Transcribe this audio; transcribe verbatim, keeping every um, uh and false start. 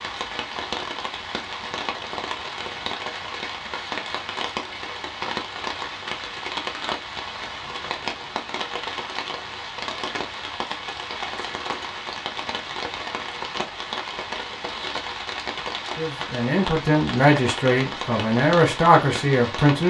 An impotent magistrate of an aristocracy of princes